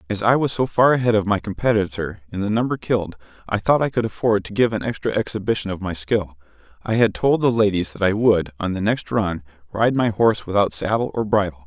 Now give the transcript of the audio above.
As I was so far ahead of my competitor in the number killed, I thought I could afford to give an extra exhibition of my skill. I had told the ladies that I would, on the next run, ride my horse without saddle or bridle.